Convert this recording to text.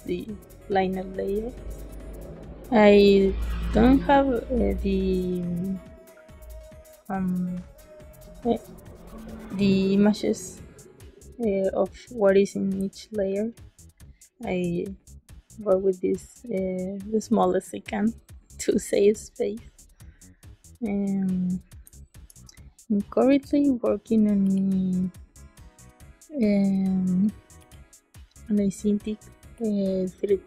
the liner layer. I don't have the images of what is in each layer. I work with this the smallest I can to save space. I'm currently working on a Cintiq 3D